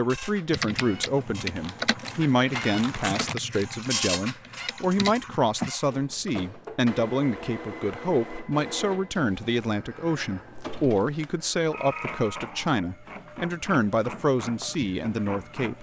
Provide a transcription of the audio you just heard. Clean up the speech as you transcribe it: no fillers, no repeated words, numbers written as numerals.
There were 3 different routes open to him. He might again pass the Straits of Magellan, or he might cross the Southern Sea, and doubling the Cape of Good Hope, might so return to the Atlantic Ocean, or he could sail up the coast of China, and return by the Frozen Sea and the North Cape.